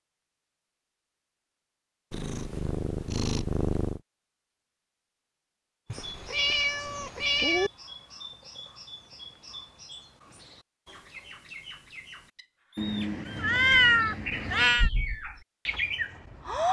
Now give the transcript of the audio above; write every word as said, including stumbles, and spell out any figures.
(no speech)